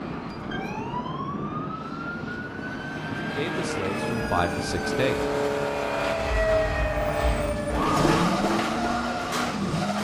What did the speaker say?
Gave the slaves from 5 to 6 days.